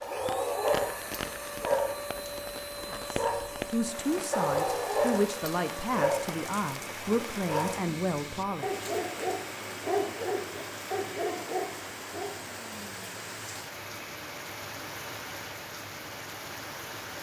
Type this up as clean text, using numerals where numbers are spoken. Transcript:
whose two sides, through which the light passed to the eye, were plain and well polished.